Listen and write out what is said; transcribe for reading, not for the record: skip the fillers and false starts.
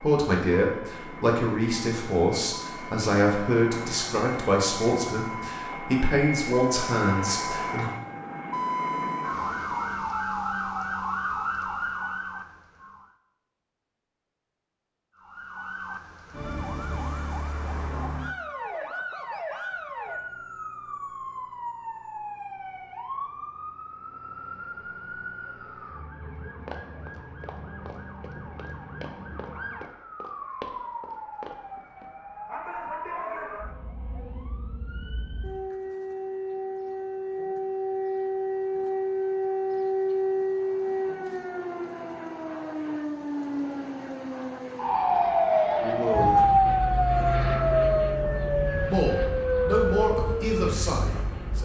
Hold, my dear, like a restiff horse, as I have heard described by sportsmen, he pains one's hands, and No more of either side,